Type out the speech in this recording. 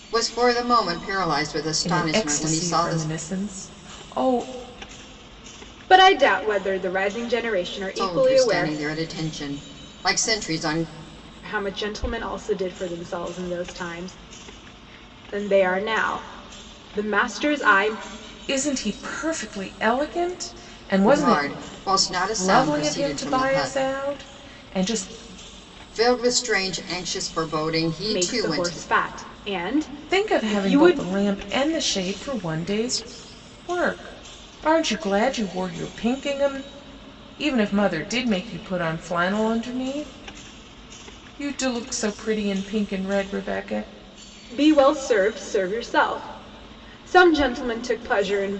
was for the moment paralyzed with astonishment when he saw this. Oh, but I doubt whether the rising generation are equally aware. Standing there at attention, like sentries on how much gentlemen also did for themselves in those times than they are now. The master's eye. Isn't he perfectly elegant? And wasn't it whilst not a sound lovely of him to buy us out? And just filled with strange, anxious foreboding, he too went to fat. And think of having both the lamp and the shade for one day's work. Aren't you glad you wore your pink gingham? Even if Mother did make you put on flannel underneath. You do look so pretty in pink and red, Rebecca. Be well served, serve yourself. Some gentlemen took pleasure in